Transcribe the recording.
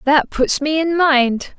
That puts me in mind.